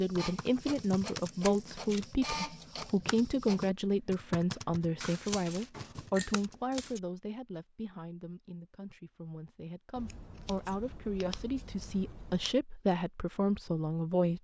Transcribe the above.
with an infinite number of boats full of people, who came to congratulate their friends on their safe arrival, or to inquire for those they had left behind them in the country from whence they had come, or out of curiosity to see a ship that had performed so long a voyage.